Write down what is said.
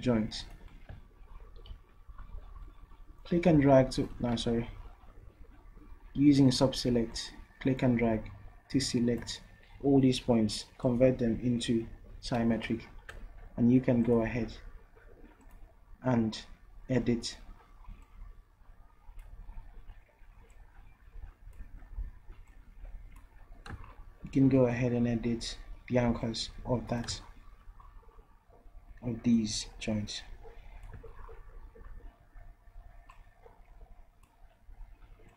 joints. Click and drag to, using subselect, click and drag to select all these points, convert them into symmetric, and you can go ahead and edit. You can go ahead and edit the anchors of these joints.